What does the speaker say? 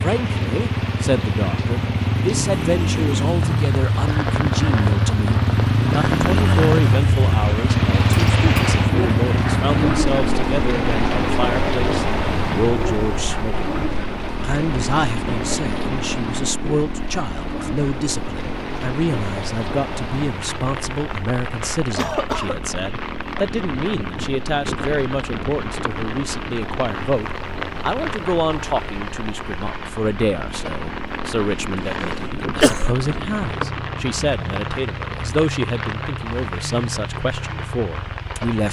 Frankly, said the doctor, this adventure is altogether uncongenial to me. After 24 eventful hours, our two students of forebodings found themselves together again by the fireplace, the old George smoking. And as I have been saying, she was a spoilt child with no discipline. I realize I've got to be a responsible American citizen, she had said. That didn't mean that she attached very much importance to her recently acquired vote. I want to go on talking to Miss Grammont for a day or so, Sir Richmond admitted. I suppose it has, she said meditatively, as though she had been thinking over some such question before. We left